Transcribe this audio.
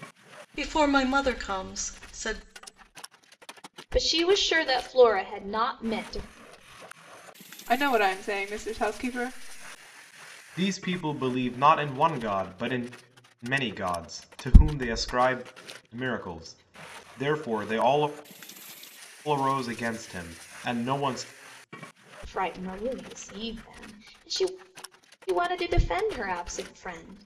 "Before my mother comes," said. But she was sure that Flora had not meant to. "I know what I am saying, Mrs. Housekeeper." These people believe not in one God, but in many gods, to whom they ascribe miracles. Therefore they all arose against him, and no one frightened or really deceived them, and she wanted to defend her absent friend.